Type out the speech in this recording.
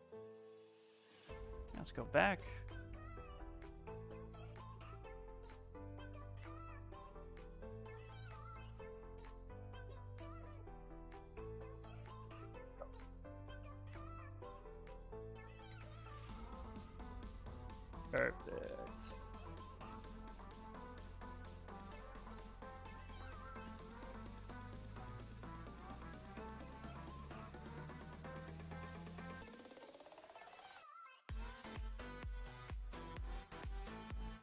Let's go back. Perfect.